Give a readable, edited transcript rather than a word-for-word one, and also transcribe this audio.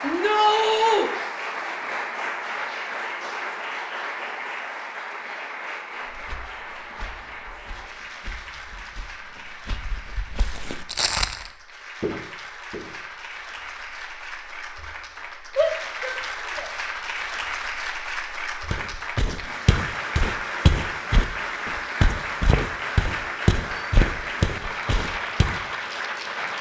No!